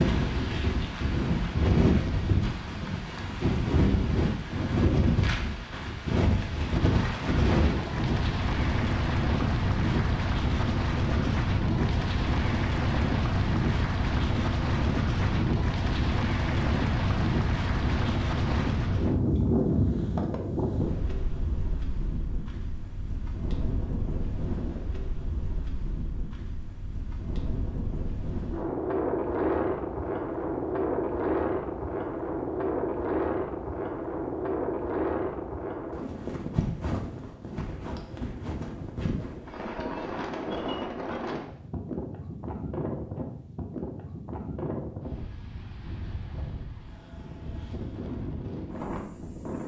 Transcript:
(no speech)